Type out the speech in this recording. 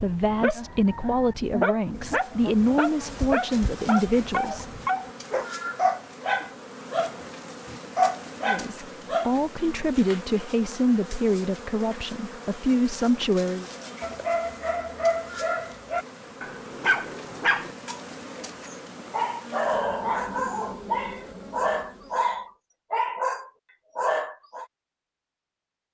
The vast inequality of ranks, the enormous fortunes of individuals, all contributed to hasten the period of corruption. A few sumptuaries